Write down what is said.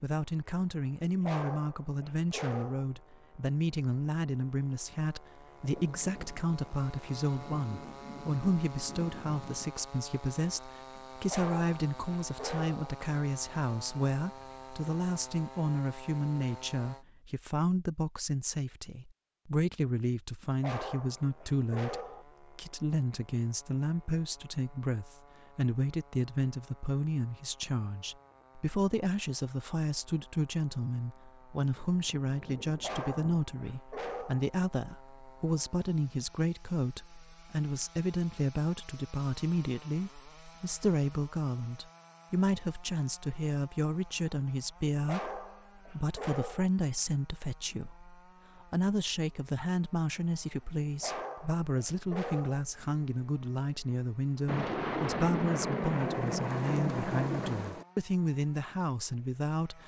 without encountering any more remarkable adventure on the road than meeting a lad in a brimless hat, the exact counterpart of his old one, on whom he bestowed half the sixpence he possessed, Kit arrived in course of time at a carrier's house, where, to the lasting honour of human nature, he found the box in safety. Greatly relieved to find that he was not too late, Kit leant against a lamp-post to take breath, and waited the advent of the pony and his charge. Before the ashes of the fire stood 2 gentlemen, one of whom she rightly judged to be the notary, and the other, who was buttoning his great coat, and was evidently about to depart immediately, Mr. Abel Garland. You might have chanced to hear of your Richard on his bier, but for the friend I sent to fetch you. Another shake of the hand, Marchioness, if you please. Barbara's little looking-glass hung in a good light near the window, and Barbara's bonnet was on a nail behind the door. Everything within the house and without